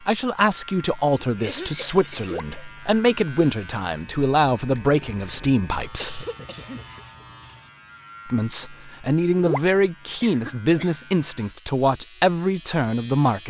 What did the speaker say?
I shall ask you to alter this to Switzerland, and make it wintertime to allow for the breaking of steam pipes. And needing the very keenest business instinct to watch every turn of the market.